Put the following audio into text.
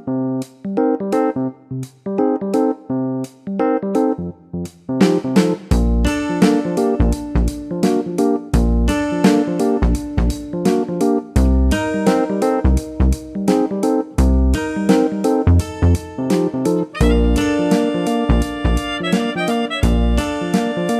(no speech)